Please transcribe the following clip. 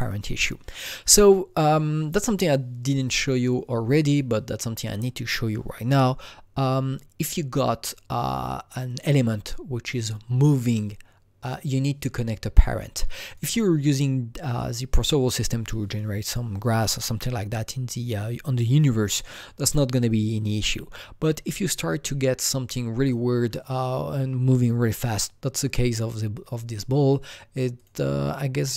parent issue. So that's something I didn't show you already, but that's something I need to show you right now. If you got an element which is moving, you need to connect a parent. If you're using the Prosoval system to generate some grass or something like that in the on the universe, that's not going to be any issue. But if you start to get something really weird and moving really fast, that's the case of this ball. I guess